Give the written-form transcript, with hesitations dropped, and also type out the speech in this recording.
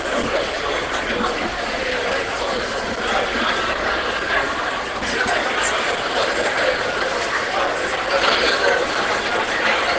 (no speech)